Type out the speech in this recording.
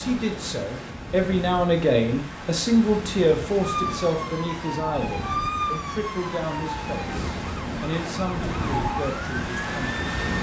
As he did so, every now and again, a single tear forced itself beneath his eyelid and trickled down his face, and in some degree Gertrude was comforted.